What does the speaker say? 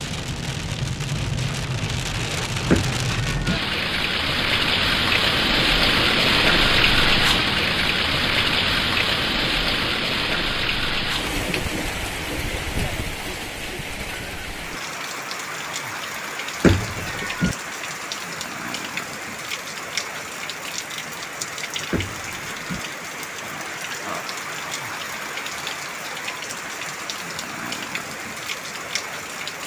(no speech)